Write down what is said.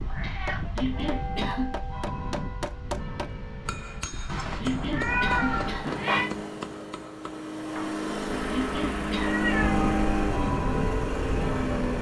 (no speech)